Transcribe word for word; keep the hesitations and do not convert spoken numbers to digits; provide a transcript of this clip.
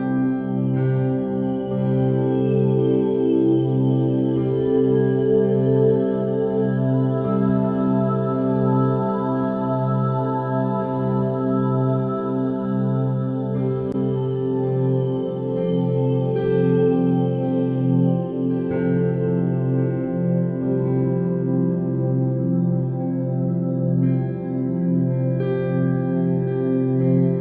(no speech)